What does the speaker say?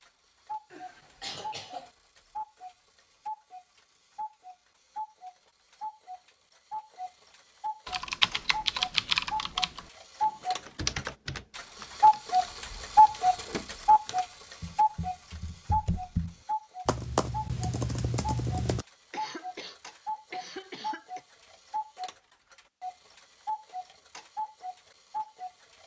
(no speech)